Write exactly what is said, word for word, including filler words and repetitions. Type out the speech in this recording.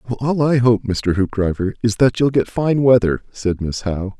"Well, all I hope, Mister Hoopdriver, is that you'll get fine weather," said Miss Howe.